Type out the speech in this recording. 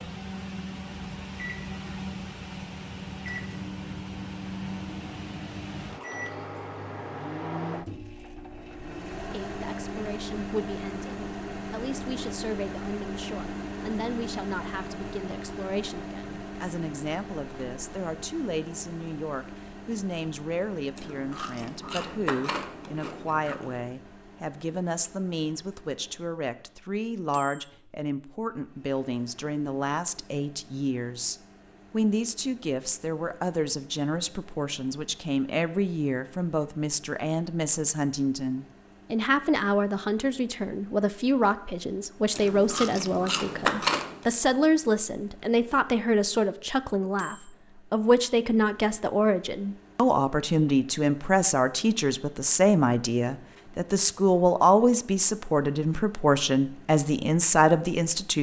If the exploration would be ending, at least we should survey the unknown shore, and then we shall not have to begin the exploration again. As an example of this, there are two ladies in New York whose names rarely appear in print, but who, in a quiet way, have given us the means with which to erect 3 large and important buildings during the last 8 years. Between these 2 gifts, there were others of generous proportions which came every year from both Mr. and Mrs. Huntington. In half an hour the hunters returned with a few rock pigeons, which they roasted as well as they could. The settlers listened, and they thought they heard a sort of chuckling laugh, of which they could not guess the origin. No opportunity to impress our teachers with the same idea, that the school will always be supported in proportion as the inside of the institution